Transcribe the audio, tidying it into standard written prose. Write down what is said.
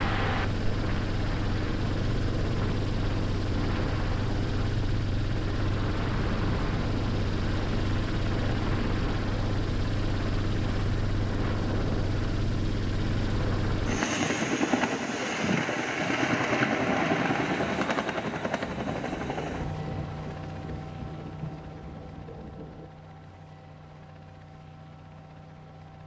(no speech)